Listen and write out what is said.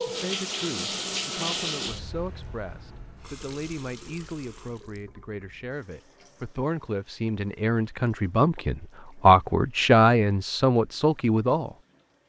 To say the truth, the compliment was so expressed that the lady might easily appropriate the greater share of it, for Thorncliff seemed an errant country bumpkin, awkward, shy, and somewhat sulky withal.